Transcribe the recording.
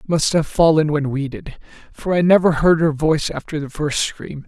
must have fallen when we did, for I never heard her voice after the first scream.